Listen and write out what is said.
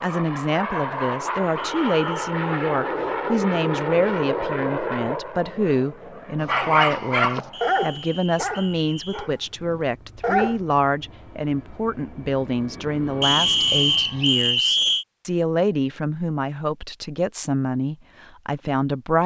As an example of this, there are 2 ladies in New York whose names rarely appear in print, but who, in a quiet way, have given us the means with which to erect 3 large and important buildings during the last 8 years. See a lady from whom I hoped to get some money. I found a bright